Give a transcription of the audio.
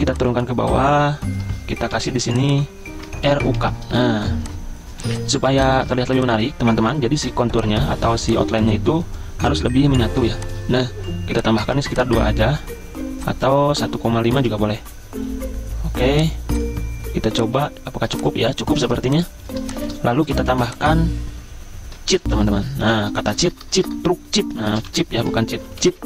kita turunkan ke bawah, kita kasih di sini RUK. Nah, supaya terlihat lebih menarik teman-teman, jadi si konturnya atau si outline-nya itu harus lebih menyatu ya. Nah, kita tambahkan ini sekitar 2 aja, atau 1,5 juga boleh. Oke, kita coba apakah cukup ya. Cukup sepertinya. Lalu kita tambahkan cheat teman-teman. Nah, kata cheat, truk chip. Nah, chip ya, bukan cheat,